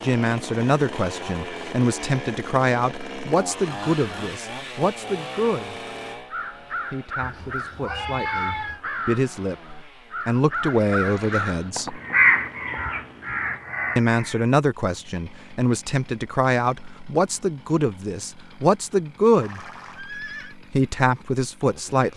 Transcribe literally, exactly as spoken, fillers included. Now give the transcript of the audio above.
Jim answered another question and was tempted to cry out, "What's the good of this? What's the good?" He tapped with his foot slightly, bit his lip, and looked away over the heads. Jim answered another question and was tempted to cry out, "What's the good of this? What's the good?" He tapped with his foot slightly.